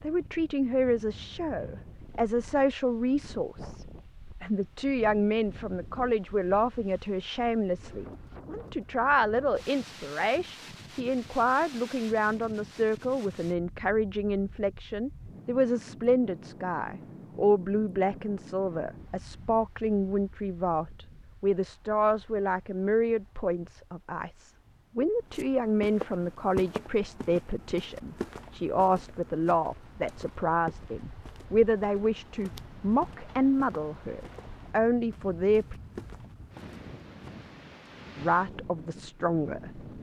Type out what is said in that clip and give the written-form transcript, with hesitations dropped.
They were treating her as a show, as a social resource. And the two young men from the college were laughing at her shamelessly. "Want to try a little inspiration?" he inquired, looking round on the circle with an encouraging inflection. There was a splendid sky, all blue, black and silver, a sparkling wintry vault, where the stars were like a myriad points of ice. When the two young men from the college pressed their petition, she asked with a laugh that surprised them whether they wished to mock and muddle her, only for their right of the stronger.